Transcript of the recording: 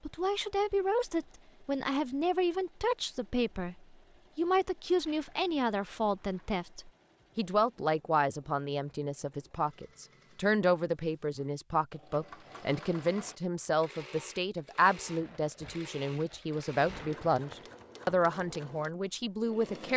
But why should I be roasted when I have never even touched the paper? You might accuse me of any other fault than theft." He dwelt likewise upon the emptiness of his pockets, turned over the papers in his pocket-book, and convinced himself of the state of absolute destitution in which he was about to be plunged. Other a hunting horn, which he blew with a